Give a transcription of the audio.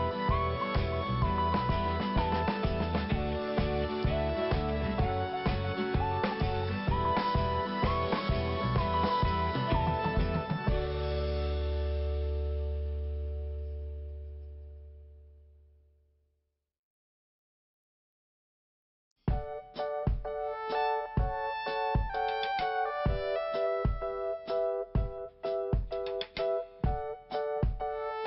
(no speech)